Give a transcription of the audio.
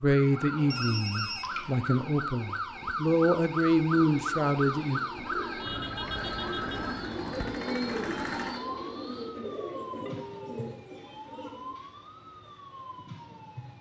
Gray the evening, like an opal, lo, a gray moon shrouded in.